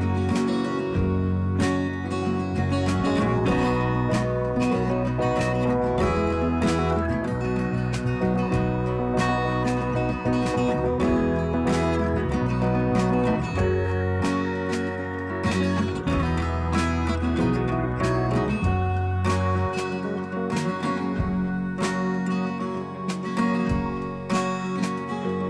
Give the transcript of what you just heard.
(no speech)